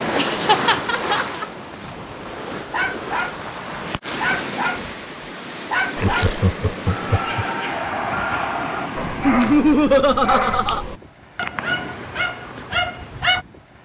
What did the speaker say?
(no speech)